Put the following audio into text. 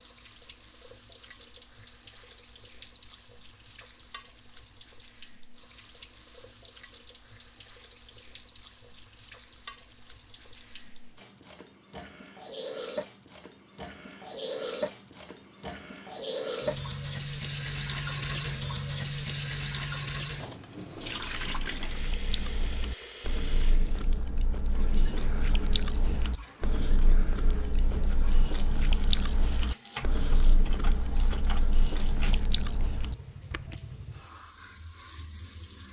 (no speech)